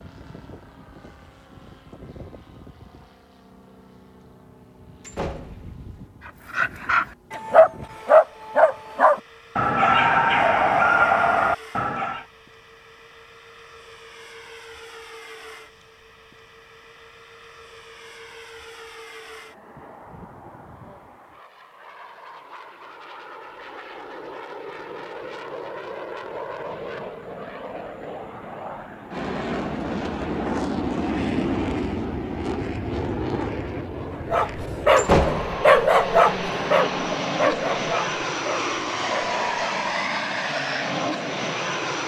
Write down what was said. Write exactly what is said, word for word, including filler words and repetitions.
(no speech)